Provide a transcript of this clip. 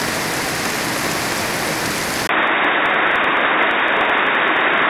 (no speech)